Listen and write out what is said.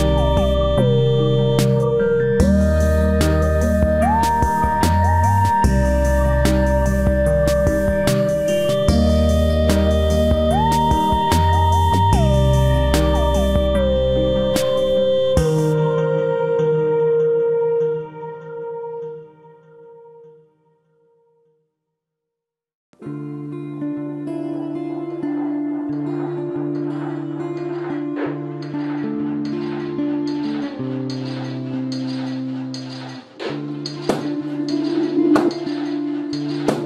(no speech)